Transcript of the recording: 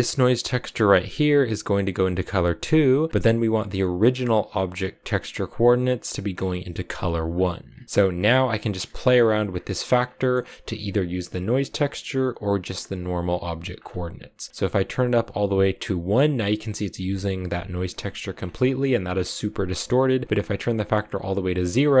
This noise texture right here is going to go into color 2, but then we want the original object texture coordinates to be going into color 1. So now I can just play around with this factor to either use the noise texture or just the normal object coordinates. So if I turn it up all the way to 1, now you can see it's using that noise texture completely, and that is super distorted. But if I turn the factor all the way to 0,